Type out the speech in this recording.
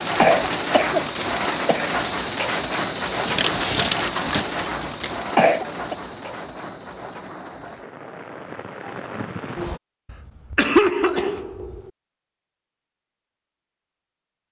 (no speech)